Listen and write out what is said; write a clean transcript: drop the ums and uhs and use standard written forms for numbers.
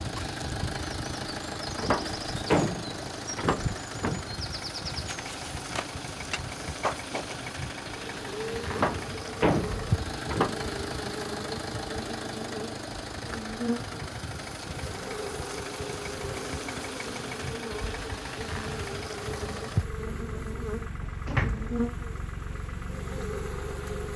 (no speech)